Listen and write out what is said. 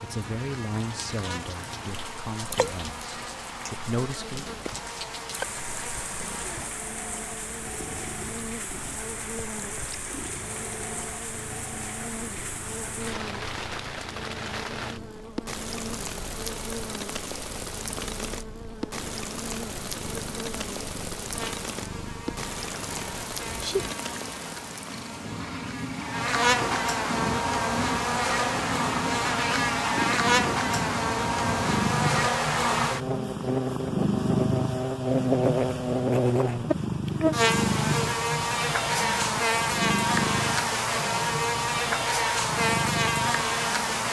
It's a very long cylinder with conical ends. Noticeably